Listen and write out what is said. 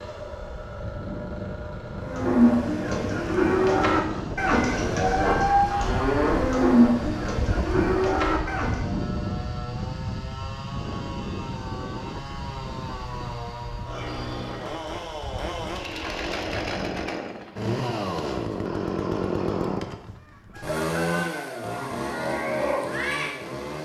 (no speech)